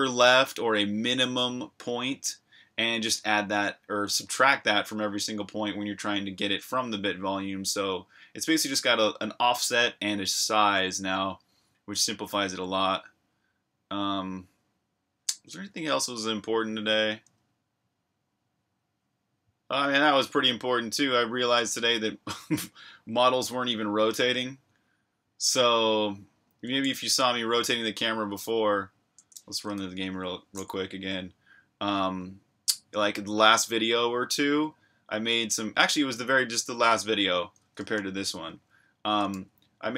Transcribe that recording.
left or a minimum point, and just add that or subtract that from every single point when you're trying to get it from the bit volume. So it's basically just got an offset and a size now, which simplifies it a lot. Was there anything else that was important today? I mean, that was pretty important too. I realized today that models weren't even rotating. So maybe if you saw me rotating the camera before, let's run the game real quick again. Like the last video or two, I made some, actually it was just the last video compared to this one.